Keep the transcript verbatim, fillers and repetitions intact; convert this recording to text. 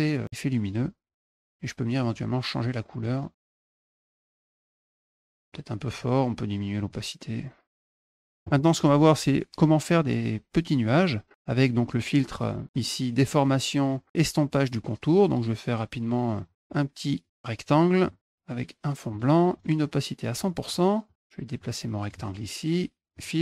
l'effet lumineux. Et je peux venir éventuellement changer la couleur. Peut-être un peu fort, on peut diminuer l'opacité. Maintenant, ce qu'on va voir, c'est comment faire des petits nuages, avec donc le filtre ici, déformation, estompage du contour. Donc je vais faire rapidement un petit rectangle, avec un fond blanc, une opacité à cent pour cent. Je vais déplacer mon rectangle ici, filtre.